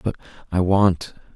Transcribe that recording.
But I want